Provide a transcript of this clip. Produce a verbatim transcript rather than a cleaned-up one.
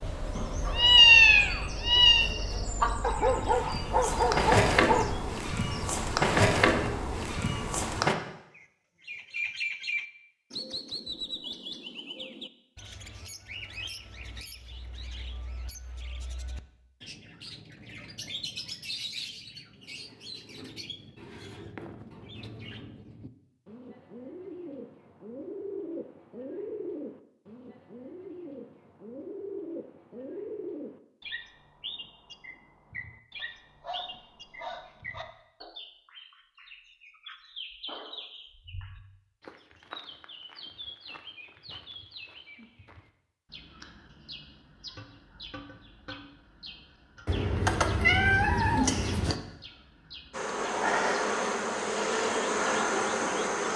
(no speech)